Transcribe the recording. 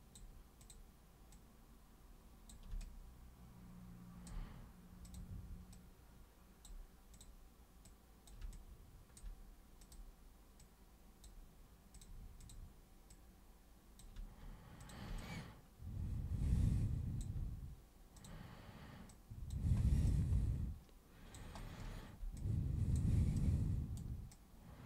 (no speech)